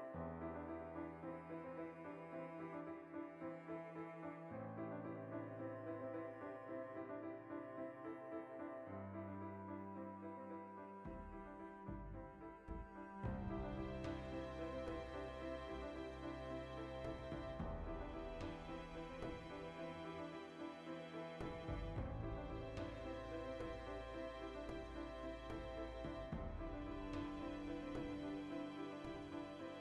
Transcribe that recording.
(no speech)